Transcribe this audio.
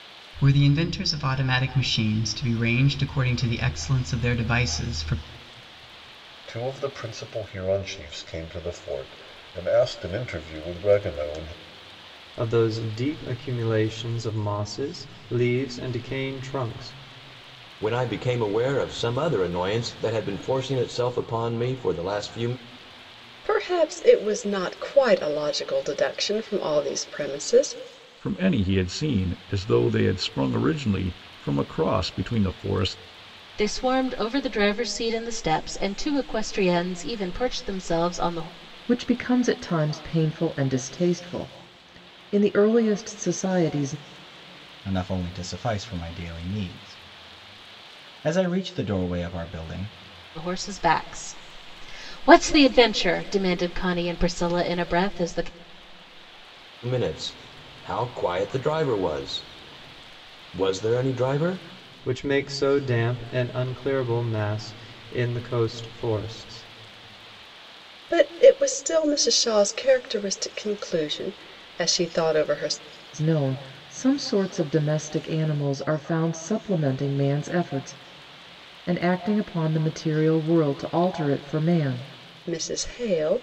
Were the inventors of automatic machines to be ranged according to the excellence of their devices for... 2 of the principal Huron chiefs came to the fort and asked an interview with Ragueneau. Of those deep accumulations of mosses, leaves, and decaying trunks. When I became aware of some other annoyance that had been forcing itself upon me for the last few... Perhaps it was not quite a logical deduction from all these premises. From any he had seen, as though they had sprung originally from a cross between the forest. They swarmed over the driver's seat and the steps, and 2 equestriennes even perched themselves on the... Which becomes at times painful and distasteful. In the earliest societies... Enough only to suffice for my daily needs. As I reached the doorway of our building... The horses' backs. "What's the adventure?" demanded Connie and Priscilla in a breath as the... Minutes. How quiet the driver was. Was there any driver? Which makes so damp and unclearable mass in the coast forests. But it was still Mrs. Shaw's characteristic conclusion, as she thought over her... No, some sorts of domestic animals are found supplementing man's efforts, and acting upon the material world to alter it for man. Mrs. Hale,